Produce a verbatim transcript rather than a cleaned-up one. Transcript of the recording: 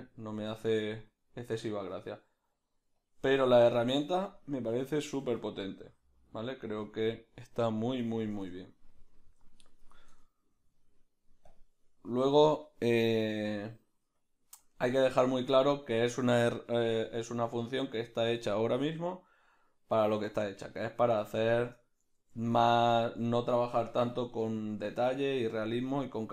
no me hace excesiva gracia. Pero la herramienta me parece súper potente, ¿vale? Creo que está muy, muy, muy bien. Luego, eh, hay que dejar muy claro que es una, eh, es una función que está hecha ahora mismo para lo que está hecha, que es para hacer más, no trabajar tanto con detalle y realismo y con